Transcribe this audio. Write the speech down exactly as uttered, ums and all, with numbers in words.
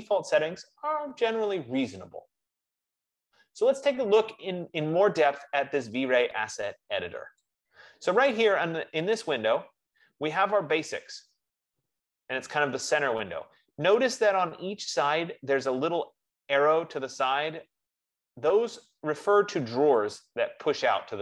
default settings are generally reasonable. So let's take a look in, in more depth at this V-Ray asset editor. So right here on the, in this window, we have our basics, and it's kind of the center window. Notice that on each side, there's a little arrow to the side. Those refer to drawers that push out to the